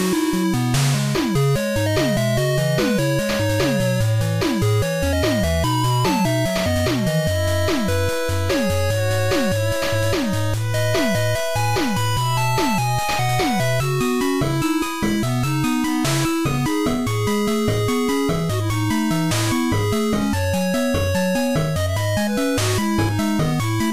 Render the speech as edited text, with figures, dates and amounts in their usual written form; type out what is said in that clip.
(no speech)